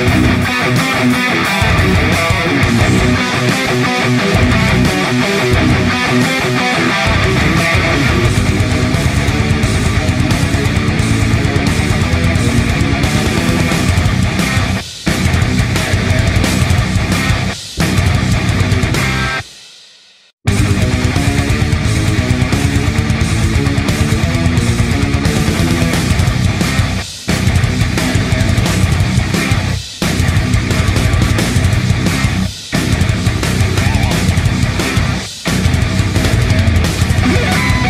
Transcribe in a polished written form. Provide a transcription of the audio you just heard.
(no speech)